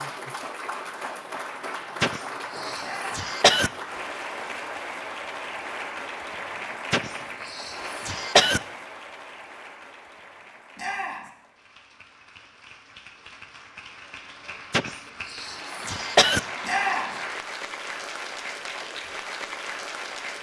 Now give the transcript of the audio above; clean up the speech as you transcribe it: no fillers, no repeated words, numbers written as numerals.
(no speech)